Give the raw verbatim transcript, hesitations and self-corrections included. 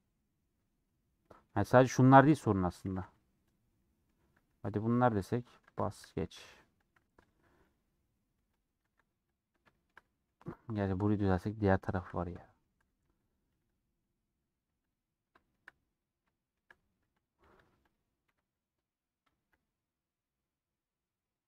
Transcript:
Yani sadece şunlar değil sorun aslında. Hadi bunlar desek bas geç. Yani burayı düzelsek diğer taraf var ya.